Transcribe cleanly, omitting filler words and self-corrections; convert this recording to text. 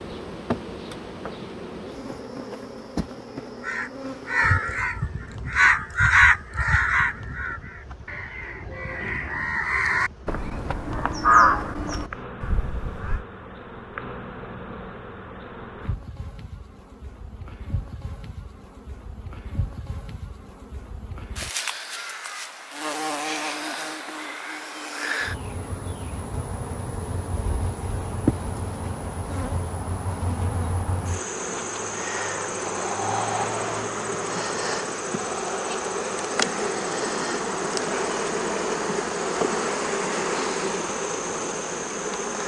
(no speech)